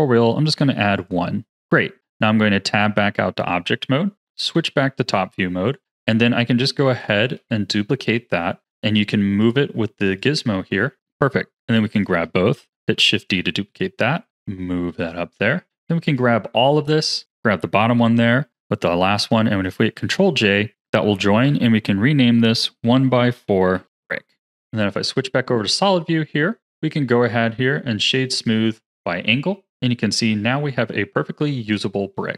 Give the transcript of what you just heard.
I'm just going to add 1. Great. Now I'm going to tab back out to object mode, switch back to top view mode, and then I can just go ahead and duplicate that, and you can move it with the gizmo here. Perfect. And then we can grab both, hit Shift D to duplicate that, move that up there. Then we can grab all of this, grab the bottom one there with the last one, and if we hit Control J, that will join, and we can rename this 1x4 brick. And then if I switch back over to solid view here, we can go ahead here and shade smooth by angle, and you can see now we have a perfectly usable brick.